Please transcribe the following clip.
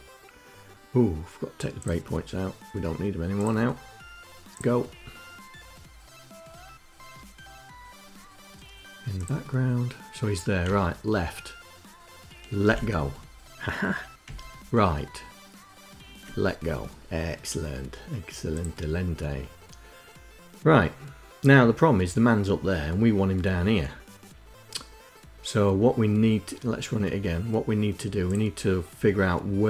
Ooh, forgot to take the breakpoints out. We don't need them anymore now. Go. In the background. So he's there. Right, left. Let go. Haha. Right. Let go. Excellent. Excelente. Right. Now the problem is the man's up there and we want him down here. So what we need to, let's run it again. What we need to do, we need to figure out where